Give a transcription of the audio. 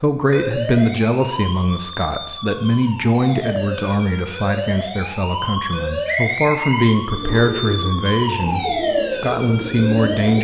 So great had been the jealousy among the Scots that many joined Edward's army to fight against their fellow countrymen. So far from being prepared for his invasion, Scotland seemed more dangerous